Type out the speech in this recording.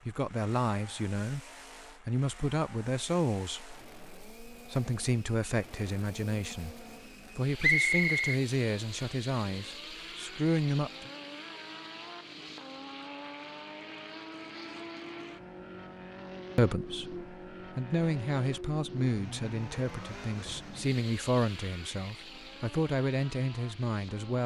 You've got their lives, you know, and you must put up with their souls." Something seemed to affect his imagination, for he put his fingers to his ears and shut his eyes, screwing them up. And knowing how his past moods had interpreted things seemingly foreign to himself, I thought I would enter into his mind as well